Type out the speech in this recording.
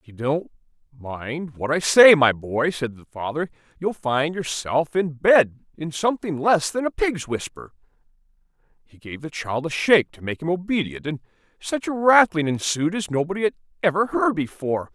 "You don't mind what I say, my boy," said the father. "You'll find yourself in bed in something less than a pig's whisper." He gave the child a shake to make him obedient, and such a rattling ensued as nobody had ever heard before.